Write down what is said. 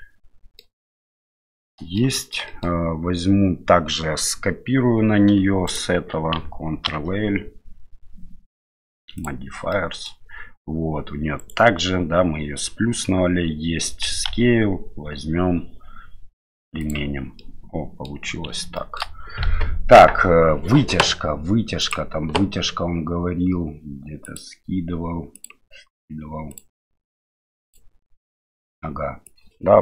Есть. Возьму также, скопирую на нее с этого. Ctrl-L. Modifiers. Вот, у нее также, да, мы ее сплюснули. Есть Scale. Возьмем, применим. О, получилось так. Так, вытяжка. Там вытяжка он говорил. Где-то скидывал. Ага. Да,